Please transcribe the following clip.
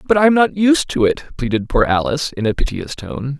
"But I'm not used to it," pleaded poor Alice in a piteous tone.